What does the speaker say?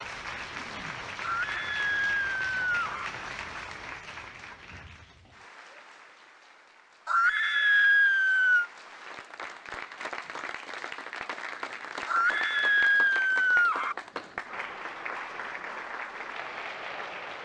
(no speech)